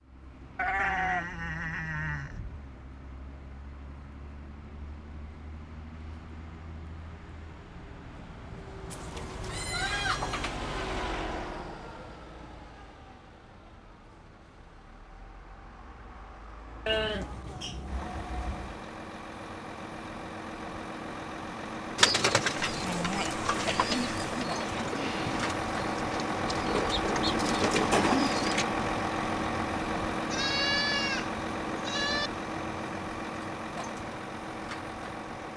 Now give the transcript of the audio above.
(no speech)